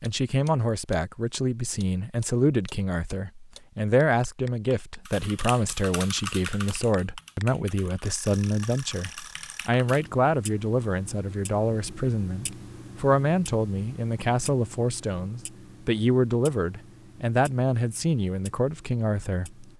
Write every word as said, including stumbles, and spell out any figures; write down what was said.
And she came on horseback, richly beseen, and saluted King Arthur, and there asked him a gift that he promised her when she gave him the sword. I met with you at this sudden adventure. I am right glad of your deliverance out of your dolorous imprisonment. For a man told me, in the castle of Four Stones, that ye were delivered, and that man had seen you in the court of King Arthur,